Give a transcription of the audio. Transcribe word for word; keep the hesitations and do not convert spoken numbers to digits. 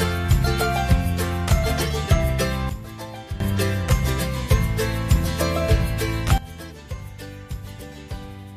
(no speech)